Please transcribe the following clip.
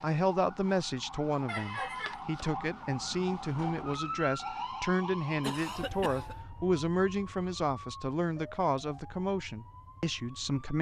I held out the message to one of them. He took it, and seeing to whom it was addressed, turned and handed it to Torath, who was emerging from his office to learn the cause of the commotion. Issued some commands.